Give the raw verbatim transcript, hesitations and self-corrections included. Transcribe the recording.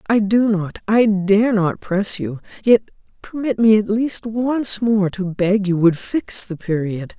I do not, I dare not press you, yet permit me at least once more to beg you would fix the period.